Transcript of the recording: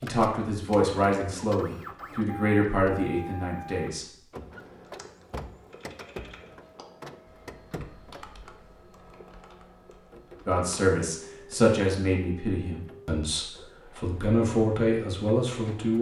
He talked with his voice rising slowly through the greater part of the 8th and 9th days. God's service, such as made me pity him. And for the pianoforte as well as for the two